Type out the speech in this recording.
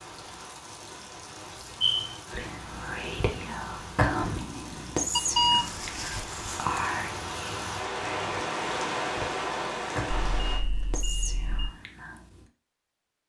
Radio coming in soon. Are you coming soon?